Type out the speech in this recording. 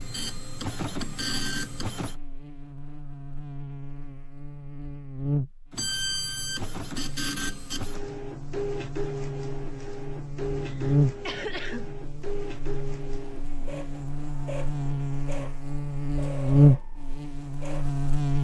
(no speech)